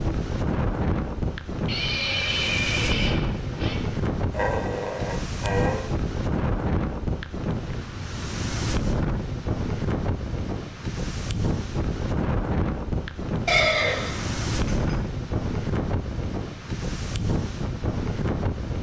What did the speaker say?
(no speech)